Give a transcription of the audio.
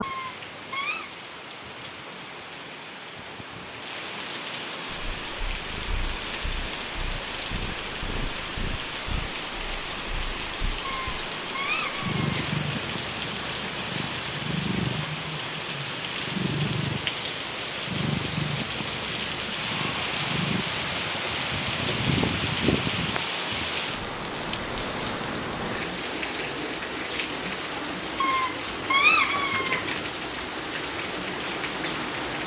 (no speech)